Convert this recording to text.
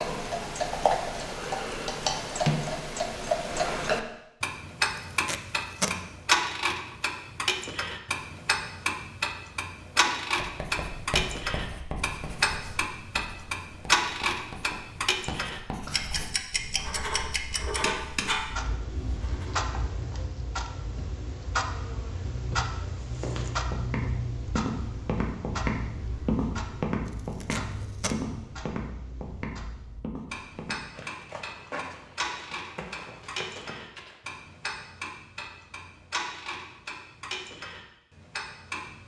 (no speech)